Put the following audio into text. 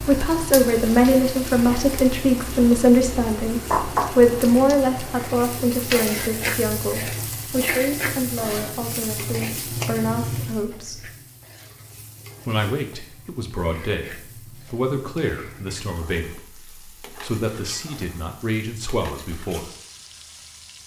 We pass over the many little dramatic intrigues and misunderstandings, with the more or less abrupt interferences of the uncle, which raise and lower alternately Bernard's hopes. When I waked, it was broad day, the weather clear and the storm abated, so that the sea did not rage and swell as before.